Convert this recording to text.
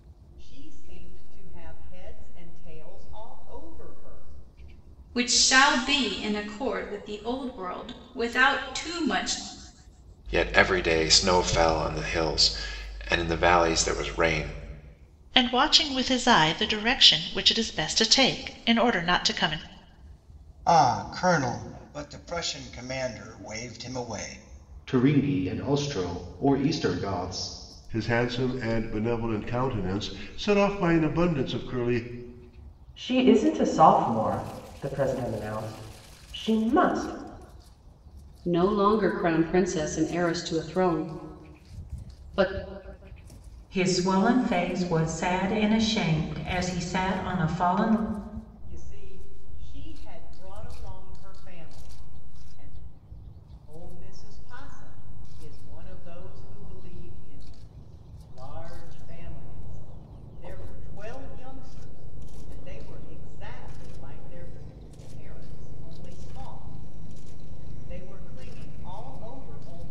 She seemed to have heads and tails all over her. Which shall be in accord with the old world, without too much. Yet every day snow fell on the hills, and in the valleys there was rain. And watching with his eye the direction which it is best to take, in order not to come in. Ah, Colonel, but the Prussian commander waved him away. Turingi and Ostro, or Eastern Goths. His handsome and benevolent countenance set off by an abundance of curly... She isn't a sophomore, the president announced. She must. No longer crown princess and heiress to a throne. But... His swollen face was sad and ashamed as he sat on a fallen... You see, she had brought along her family. And old Mrs. Possum is one of those who believe in large families. There were 12 youngsters, and they were exactly like their parents, only small. They were clinging all over old